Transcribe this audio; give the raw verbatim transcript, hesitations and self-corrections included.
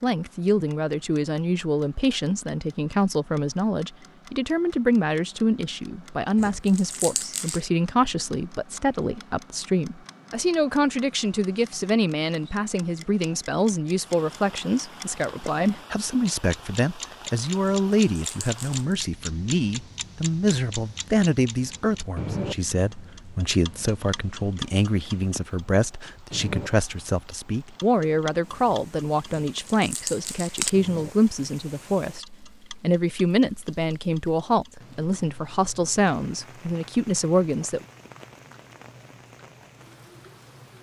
length, yielding rather to his unusual impatience than taking counsel from his knowledge, he determined to bring matters to an issue by unmasking his force and proceeding cautiously but steadily up the stream. I see no contradiction to the gifts of any man in passing his breathing spells and useful reflections, the scout replied. Have some respect for them, as you are a lady if you have no mercy for me, the miserable vanity of these earthworms, she said, when she had so far controlled the angry heavings of her breast that she could trust herself to speak. Warrior rather crawled than walked on each flank so as to catch occasional glimpses into the forest, and every few minutes the band came to a halt and listened for hostile sounds with an acuteness of organs that